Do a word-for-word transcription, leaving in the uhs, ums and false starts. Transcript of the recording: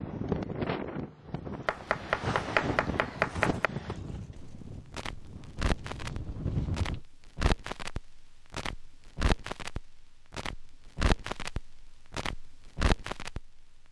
(no speech)